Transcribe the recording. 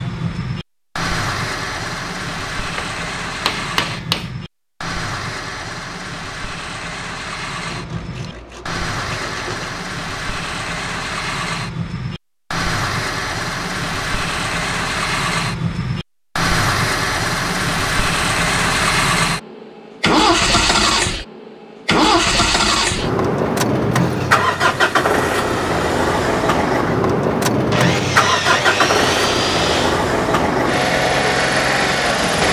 (no speech)